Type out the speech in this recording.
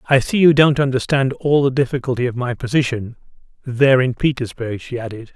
"I see you don't understand all the difficulty of my position there in Petersburg," she added.